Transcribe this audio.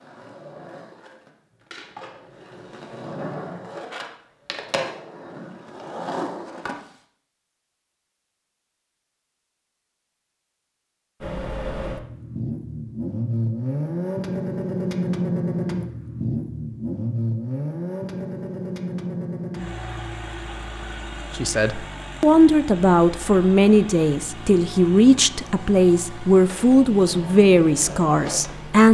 She said. Wandered about for many days till he reached a place where food was very scarce.